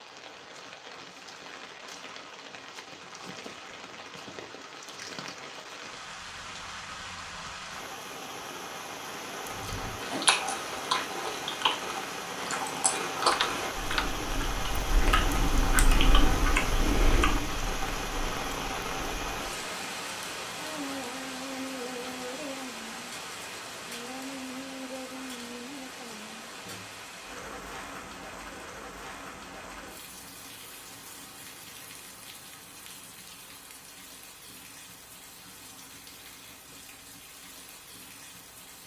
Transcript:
(no speech)